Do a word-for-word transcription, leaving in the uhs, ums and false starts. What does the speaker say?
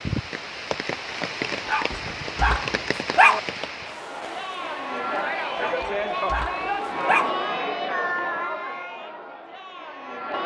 (no speech)